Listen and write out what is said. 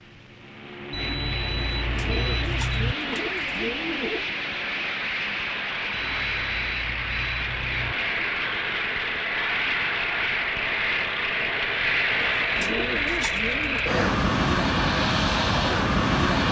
(no speech)